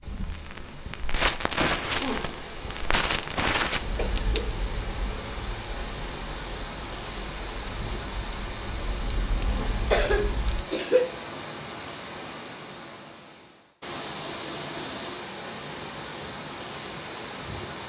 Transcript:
(no speech)